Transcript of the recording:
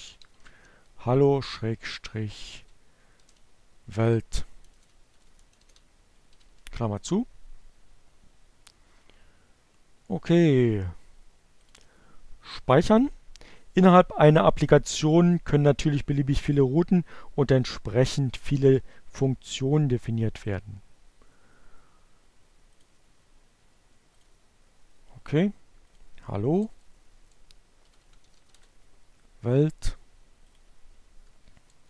Hallo-Welt, Klammer zu. Okay. Speichern. Innerhalb einer Applikation können natürlich beliebig viele Routen und entsprechend viele Funktionen definiert werden. Okay. Hallo. Welt.